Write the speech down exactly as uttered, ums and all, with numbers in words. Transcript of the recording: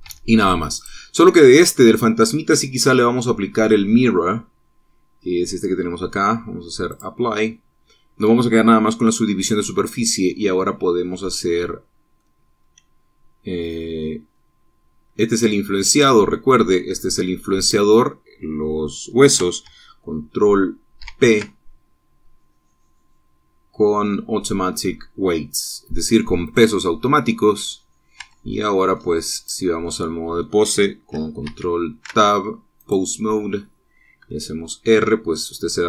Y nada más. Solo que de este, del fantasmita, sí quizá le vamos a aplicar el mirror, que es este que tenemos acá. Vamos a hacer apply. Nos vamos a quedar nada más con la subdivisión de superficie. Y ahora podemos hacer... Eh, este es el influenciado, recuerde, este es el influenciador, los huesos. Control P con Automatic Weights, es decir, con pesos automáticos. Y ahora pues si vamos al modo de pose con Control Tab, Pose Mode, y hacemos R, pues usted se da